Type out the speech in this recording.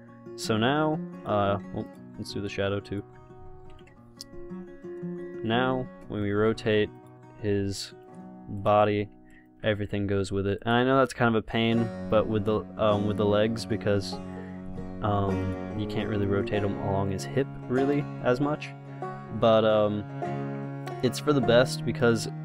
So now, let's do the shadow too. Now, when we rotate his body, everything goes with it. And I know that's kind of a pain, but with the legs, because you can't really rotate them along his hip really as much. But it's for the best, because